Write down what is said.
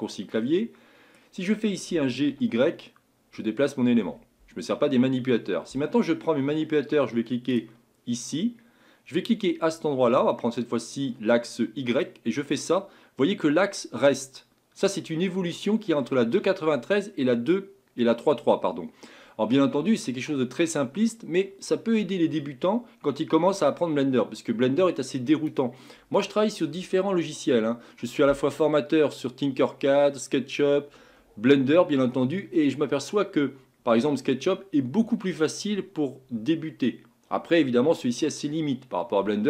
raccourci clavier. Si je fais ici un GY, je déplace mon élément. Je ne me sers pas des manipulateurs. Si maintenant je prends mes manipulateurs, je vais cliquer ici. Je vais cliquer à cet endroit-là, on va prendre cette fois-ci l'axe Y, et je fais ça. Vous voyez que l'axe reste. Ça, c'est une évolution qui est entre la 2,93 et la 3,3, pardon. Alors bien entendu, c'est quelque chose de très simpliste, mais ça peut aider les débutants quand ils commencent à apprendre Blender, parce que Blender est assez déroutant. Moi, je travaille sur différents logiciels, hein. Je suis à la fois formateur sur Tinkercad, SketchUp, Blender, bien entendu, et je m'aperçois que, par exemple, SketchUp est beaucoup plus facile pour débuter. Après, évidemment, celui-ci a ses limites par rapport à Blender.